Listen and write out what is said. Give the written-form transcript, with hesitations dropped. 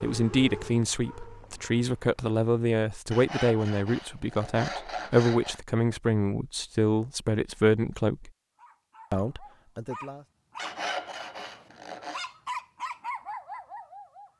It was indeed a clean sweep. The trees were cut to the level of the earth to wait the day when their roots would be got out, over which the coming spring would still spread its verdant cloak. And at last